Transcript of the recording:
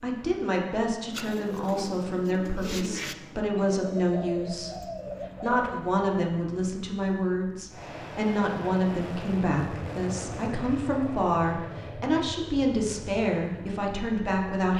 I did my best to turn them also from their purpose, but it was of no use. Not one of them would listen to my words, and not one of them came back, as I come from far, and I should be in despair if I turned back without